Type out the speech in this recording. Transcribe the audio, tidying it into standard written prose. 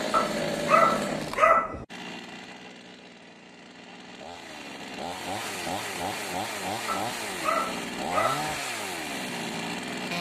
(no speech)